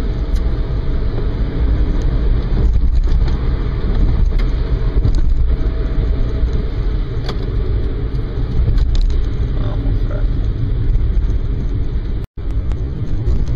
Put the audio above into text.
(no speech)